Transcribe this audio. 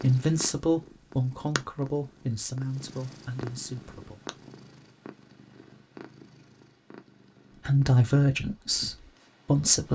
Invincible, unconquerable, insurmountable, and insuperable. And divergence, uncivil